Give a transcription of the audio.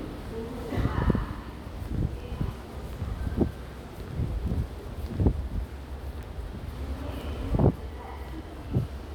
(no speech)